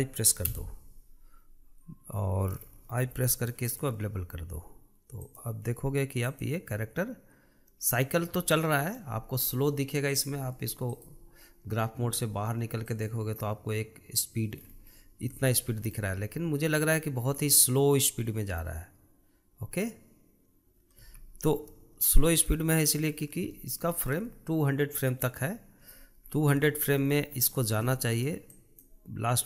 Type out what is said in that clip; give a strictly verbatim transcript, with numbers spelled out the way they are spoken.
आई press कर दो और आई प्रेस करके इसको अवेलेबल कर दो, तो अब देखोगे कि आप ये कैरेक्टर साइकिल तो चल रहा है, आपको स्लो दिखेगा इसमें। आप इसको ग्राफ मोड से बाहर निकल के देखोगे तो आपको एक स्पीड, इतना स्पीड दिख रहा है, लेकिन मुझे लग रहा है कि बहुत ही स्लो स्पीड में जा रहा है। ओके, तो स्लो स्पीड में है इसलिए क्योंकि इसका फ्रेम टू हंड्रेड फ्रेम तक है। टू हंड्रेड फ्रेम में इसको जाना चाहिए। लास्ट